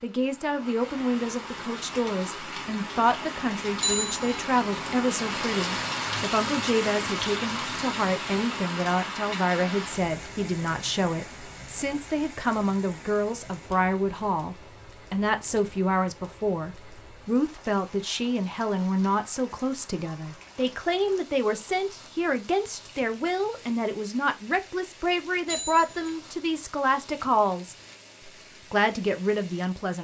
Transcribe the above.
They gazed out of the open windows of the coach doors and thought the country through which they traveled ever so pretty. If Uncle Jabez had taken to heart anything that Aunt Elvira had said, he did not show it. Since they had come among the girls of Briarwood Hall, and that so few hours before, Ruth felt that she and Helen were not so close together. "They claim that they were sent here against their will, and that it was not reckless bravery that brought them to these scholastic halls." Glad to get rid of the unpleasant